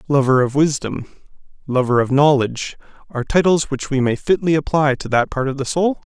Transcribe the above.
lover of wisdom, lover of knowledge, are titles which we may fitly apply to that part of the soul,